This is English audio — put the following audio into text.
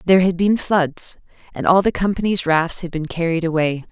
There had been floods, and all the company's rafts had been carried away.